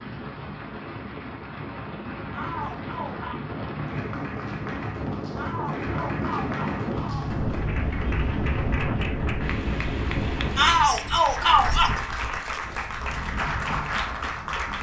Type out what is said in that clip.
Ow! Ow! Ow! Ow!